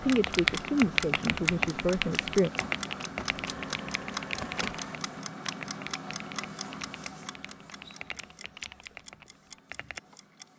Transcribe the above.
It's week of Human Station to wish you birth and experience.